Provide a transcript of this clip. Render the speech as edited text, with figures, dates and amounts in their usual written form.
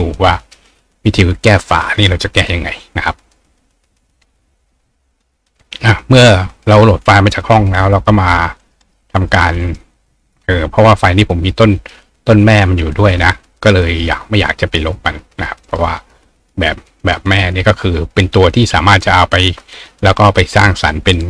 ว่าวิธีแก้ฝานี่เราจะแก้ยังไงนะครับเมื่อเราโหลดไฟล์มาจากห้องแล้วเราก็มาทำการเพราะว่าไฟล์นี้ผมมีต้นแม่มันอยู่ด้วยนะก็เลยไม่อยากจะไปลบมันนะครับเพราะว่าแบบแม่นี่ก็คือเป็นตัวที่สามารถจะเอาไปแล้วก็ไปสร้างสรรค์เป็น